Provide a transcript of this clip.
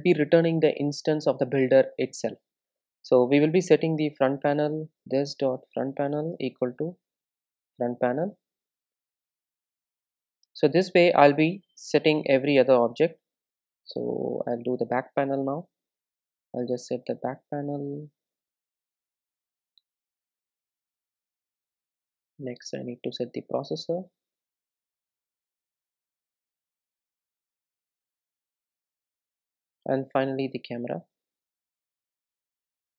be returning the instance of the builder itself. So we will be setting the front panel, this dot front panel equal to front panel. So this way I'll be setting every other object. So I'll do the back panel now. I'll just set the back panel. Next I need to set the processor. And finally the camera.